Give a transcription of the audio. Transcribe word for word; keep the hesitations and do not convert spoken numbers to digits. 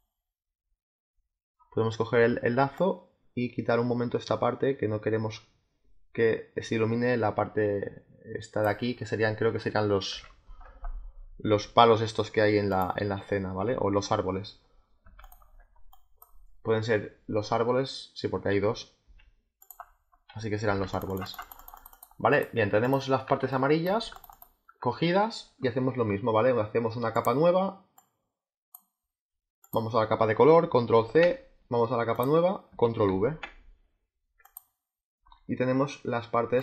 Podemos coger el, el lazo y quitar un momento esta parte que no queremos que se ilumine la parte esta de aquí, que serían, creo que serían los, los palos estos que hay en la, en la escena, ¿vale? O los árboles. Pueden ser los árboles, sí, porque hay dos. Así que serán los árboles. Vale, bien, tenemos las partes amarillas cogidas y hacemos lo mismo, ¿vale? Hacemos una capa nueva. Vamos a la capa de color, control C. Vamos a la capa nueva, control V. Y tenemos las partes